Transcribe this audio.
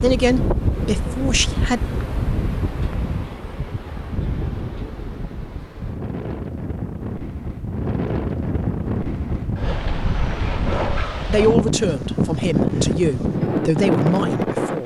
Then again, before she had... They all returned from him to you, though they were mine before.